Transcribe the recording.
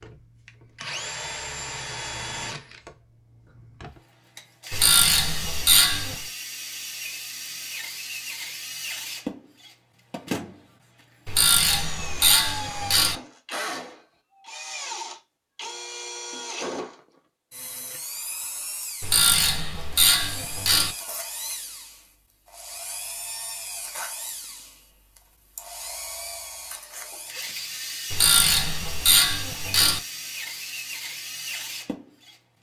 (no speech)